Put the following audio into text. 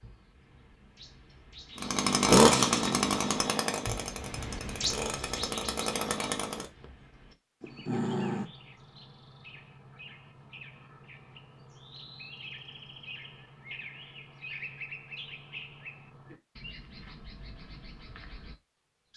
(no speech)